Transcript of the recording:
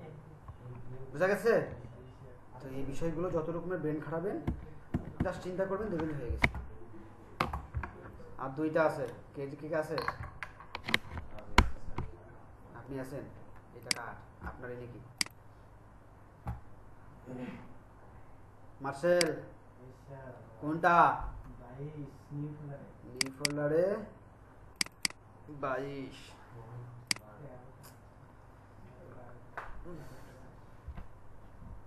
বুঝা গেছে? তো এই বিষয়গুলো যত রকমের ব্রেন খারাপেন জাস্ট চিন্তা করবেন, দেখবেন হয়ে গেছে। আর 2টা আছে, কে আছে? আপনি আছেন? এটা কার? আপনারই নাকি? মার্সেল কোনটা? নিউ ফোল্ডারে 22।